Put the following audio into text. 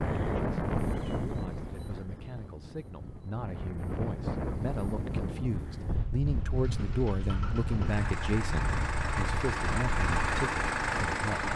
Realized that it was a mechanical signal, not a human voice. Meta looked confused, leaning towards the door, then looking back at Jason. His fist had nothing in particular, but it helped.